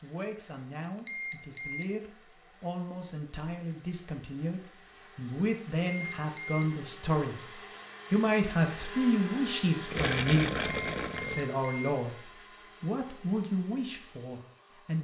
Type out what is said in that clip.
Works are now, it is believed, almost entirely discontinued, and with them have gone the stories. "You might have 3 wishes from me," said our Lord. "What would you wish for, and